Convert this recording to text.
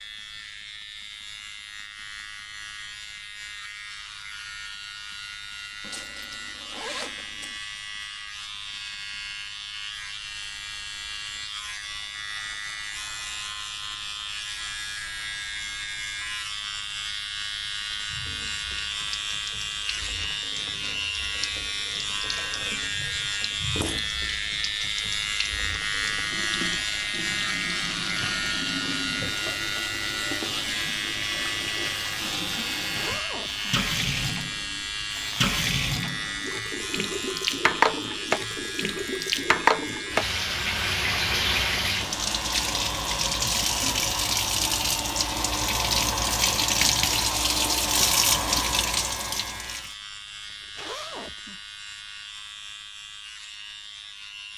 (no speech)